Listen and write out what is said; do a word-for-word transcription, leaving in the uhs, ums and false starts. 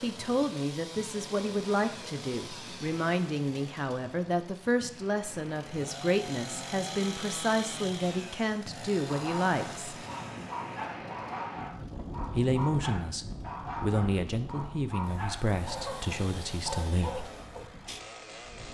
He told me that this is what he would like to do, reminding me, however, that the first lesson of his greatness has been precisely that he can't do what he likes. He lay motionless, with only a gentle heaving of his breast to show that he still lived.